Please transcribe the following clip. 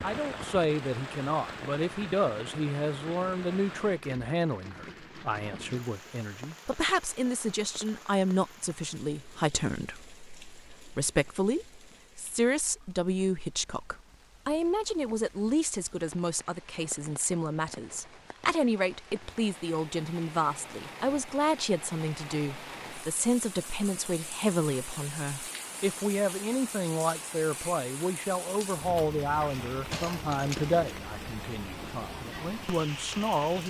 I don't say that he cannot, but if he does, he has learned a new trick in handling her, I answered with energy. But perhaps in this suggestion I am not sufficiently high-toned. Respectfully, Cyrus W. Hitchcock. I imagine it was at least as good as most other cases in similar matters. At any rate, it pleased the old gentleman vastly. I was glad she had something to do. The sense of dependence weighed heavily upon her. If we have anything like fair play, we shall overhaul the Islander sometime today, I continued confidently. To unsnarl